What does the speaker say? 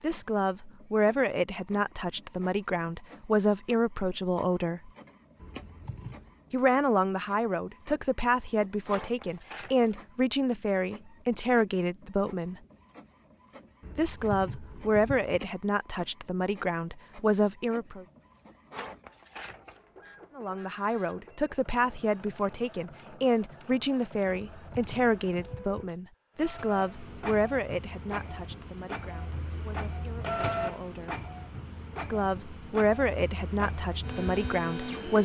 This glove, wherever it had not touched the muddy ground, was of irreproachable odor. He ran along the high road, took the path he had before taken, and, reaching the ferry, interrogated the boatman. This glove, wherever it had not touched the muddy ground, was of irreproachable along the high road, took the path he had before taken, and, reaching the ferry, interrogated the boatman. This glove, wherever it had not touched the muddy ground, was of irreproachable odor. This glove, wherever it had not touched the muddy ground, was